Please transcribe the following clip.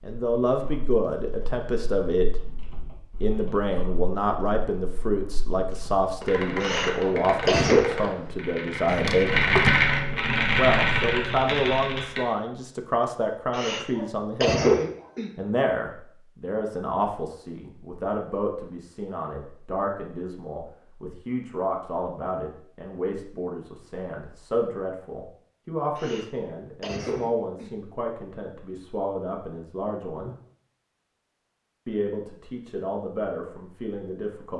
And though love be good, a tempest of it in the brain will not ripen the fruits like a soft, steady wind or waft the ships home to their desired haven. Well, so we travel along this line just across that crown of trees on the hill, and there is an awful sea, without a boat to be seen on it, dark and dismal, with huge rocks all about it, and waste borders of sand, so dreadful. Hugh offered his hand, and the small one seemed quite content to be swallowed up in his large one, be able to teach it all the better from feeling the difficulty